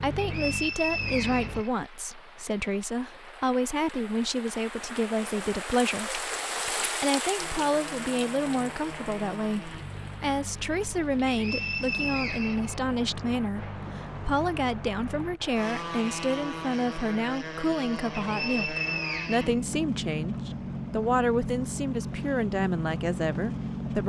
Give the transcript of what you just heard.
I think Lucita is right for once, said Teresa, always happy when she was able to give us a bit of pleasure. And I think Paula will be a little more comfortable that way. As Teresa remained looking on in an astonished manner, Paula got down from her chair and stood in front of her now cooling cup of hot milk. Nothing seemed changed. The water within seemed as pure and diamond-like as ever. The